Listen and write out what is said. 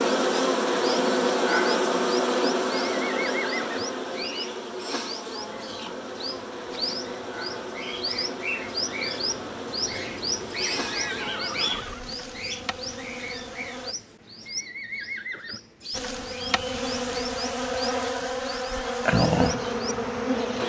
Oh.